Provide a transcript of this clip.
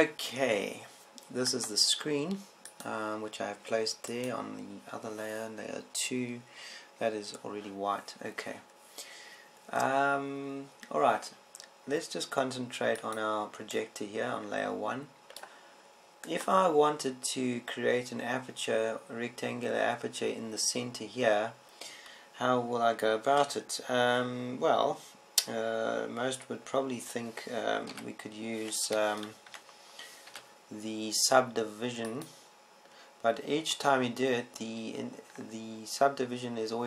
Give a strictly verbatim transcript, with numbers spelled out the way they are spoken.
Okay, this is the screen um, which I have placed there on the other layer, layer two. That is already white. Okay. Um, Alright, let's just concentrate on our projector here on layer one. If I wanted to create an aperture, a rectangular aperture in the center here, how will I go about it? Um, well, uh, most would probably think um, we could use um, the subdivision, but each time you do it, the in, the subdivision is always